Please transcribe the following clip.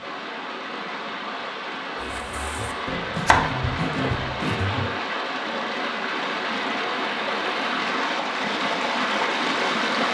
(no speech)